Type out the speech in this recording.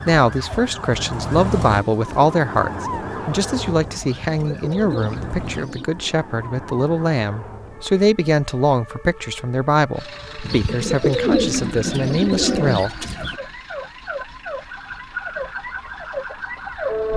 Now, these first Christians loved the Bible with all their hearts, and just as you like to see hanging in your room the picture of the Good Shepherd with the little lamb, so they began to long for pictures from their Bible. Speakers have been conscious of this in a nameless thrill.